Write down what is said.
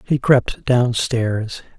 He crept downstairs